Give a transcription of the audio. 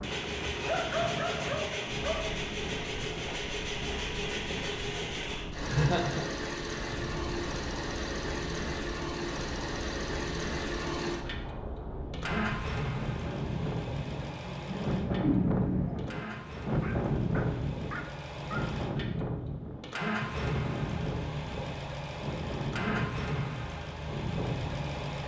(no speech)